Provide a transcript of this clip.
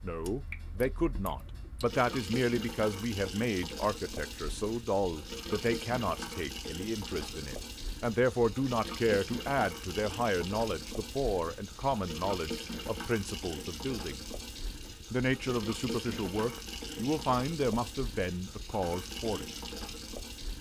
No, they could not. But that is merely because we have made architecture so dull that they cannot take any interest in it, and therefore do not care to add to their higher knowledge the poor and common knowledge of principles of building. The nature of the superficial work, you will find there must have been a cause for it.